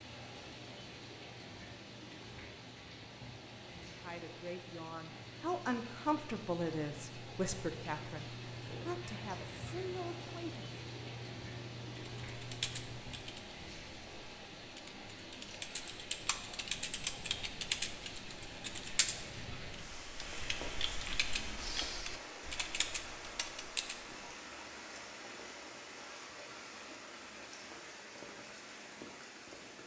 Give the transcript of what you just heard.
Tied a great yawn. How uncomfortable it is, whispered Catherine, not to have a single acquaintance.